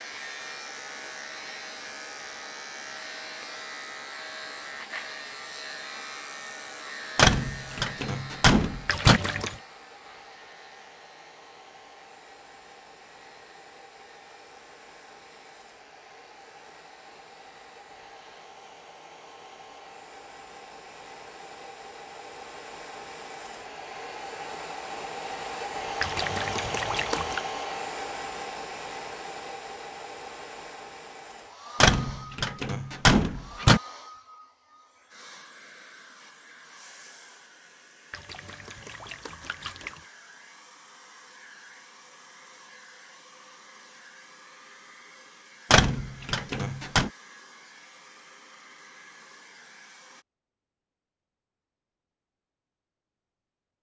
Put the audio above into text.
(no speech)